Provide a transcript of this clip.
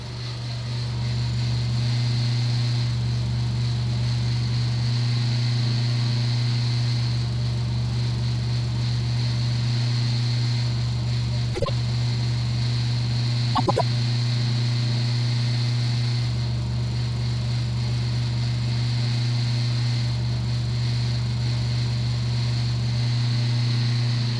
(no speech)